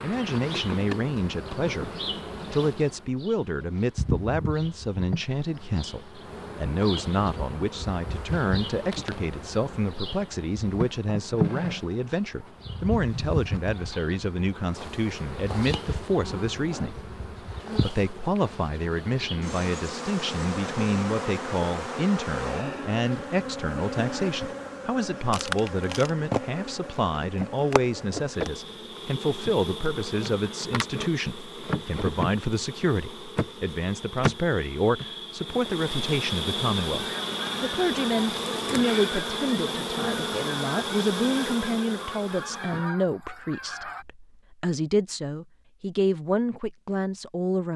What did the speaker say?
Imagination may range at pleasure, till it gets bewildered amidst the labyrinths of an enchanted castle, and knows not on which side to turn to extricate itself from the perplexities into which it has so rashly adventured. The more intelligent adversaries of the new Constitution admit the force of this reasoning, but they qualify their admission by a distinction between what they call internal and external taxation. How is it possible that a government half supplied and always necessitous can fulfill the purposes of its institution, can provide for the security, advance the prosperity, or support the reputation of the Commonwealth? The clergyman, who merely pretended to tie the fatal knot, was a boon companion of Talbot's and no priest. As he did so, he gave one quick glance all around.